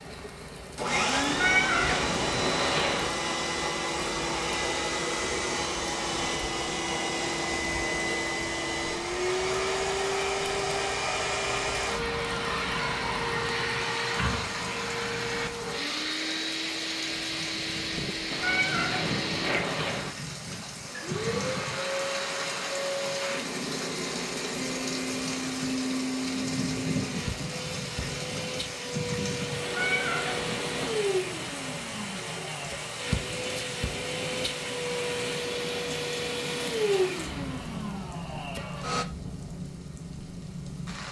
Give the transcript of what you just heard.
(no speech)